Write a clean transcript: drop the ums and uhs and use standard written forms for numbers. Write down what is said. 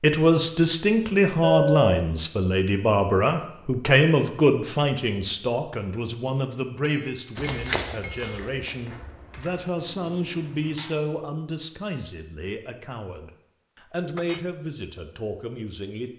It was distinctly hard lines for Lady Barbara, who came of good fighting stock and was one of the bravest women of her generation, that her son should be so undisguisedly a coward, and made her visitor talk amusingly